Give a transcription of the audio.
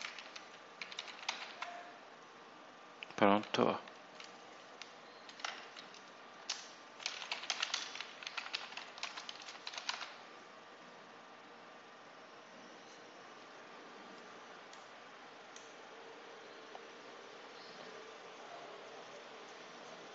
Pronto?